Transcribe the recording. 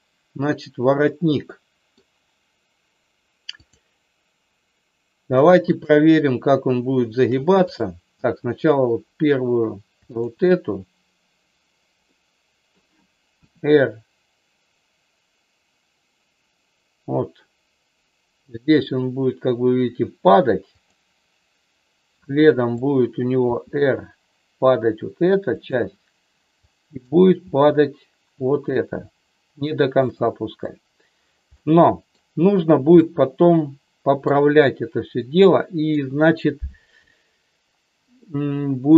Значит, воротник. Давайте проверим, как он будет загибаться. Так, сначала вот первую, вот эту. R. Вот. Здесь он будет, как вы видите, падать. Следом будет у него R падать вот эта часть. И будет падать вот это. Не до конца пускай. Но нужно будет потом поправлять это все дело. И значит будет